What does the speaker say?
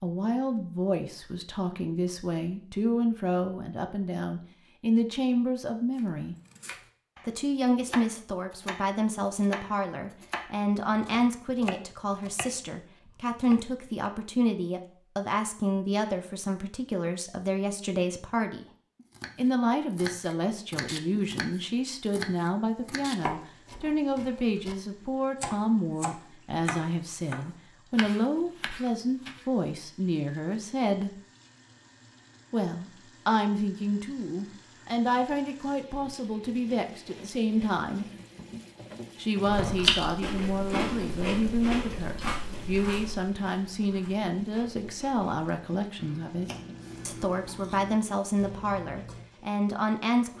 A wild voice was talking this way, to and fro, and up and down, in the chambers of memory. The two youngest Miss Thorpes were by themselves in the parlor, and on Anne's quitting it to call her sister, Catherine took the opportunity of asking the other for some particulars of their yesterday's party. In the light of this celestial illusion, she stood now by the piano, turning over the pages of poor Tom Moore, as I have said, when a low, pleasant voice near her said, "Well, I'm thinking too, and I find it quite possible to be vexed at the same time." She was, he thought, even more lovely than he remembered her. Beauty, sometimes seen again, does excel our recollections of it. Thorpes were by themselves in the parlor, and on Anne's